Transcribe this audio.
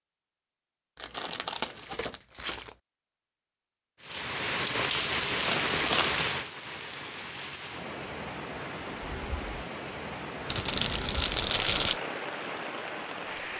(no speech)